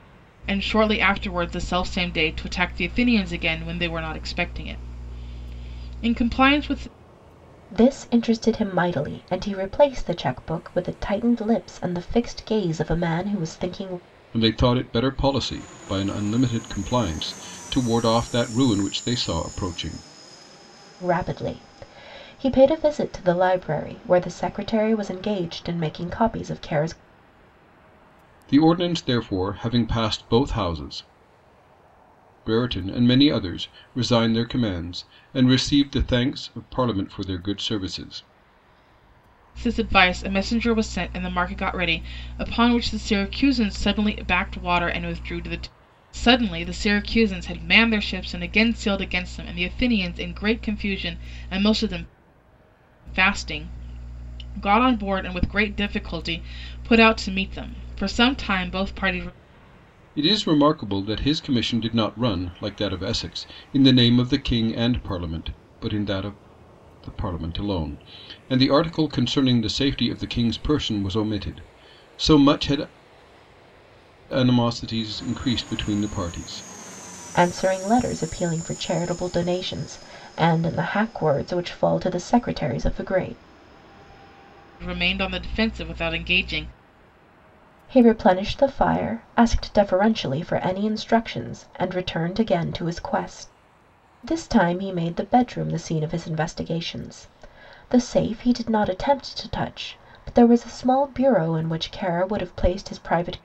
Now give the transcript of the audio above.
and shortly afterward the selfsame day to attack the Athenians again when they were not expecting it. In compliance with this interested him mightily, and he replaced the checkbook with the tightened lips and the fixed gaze of a man who was thinking. And they thought it better policy, by an unlimited compliance, to ward off that ruin which they saw approaching. Rapidly. He paid a visit to the library, where the secretary was engaged in making copies of Care's. The ordinance, therefore, having passed both houses, Brereton and many others resigned their commands, and received the thanks of Parliament for their good services. With this advice, a messenger was sent, and the market got ready, upon which the Syracusans suddenly backed water and withdrew to the Suddenly the Syracusans had manned their ships and again sailed against them, and the Athenians, in great confusion, and most of them fasting, got on board and with great difficulty put out to meet them. For some time both parties. It is remarkable that his commission did not run, like that of Essex, in the name of the king and Parliament, but in that of the Parliament alone, and the article concerning the safety of the king's person was omitted. So much had animosities increased between the parties. Answering letters appealing for charitable donations, and in the hack words which fall to the secretaries of the great. Remained on the defensive without engaging. He replenished the fire, asked deferentially for any instructions, and returned again to his quest. This time he made the bedroom the scene of his investigations. The safe he did not attempt to touch, but there was a small bureau in which Care would have placed his private